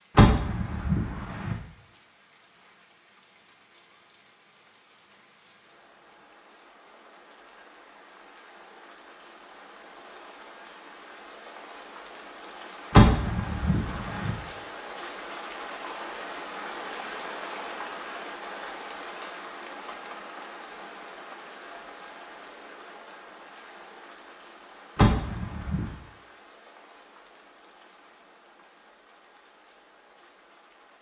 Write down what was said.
(no speech)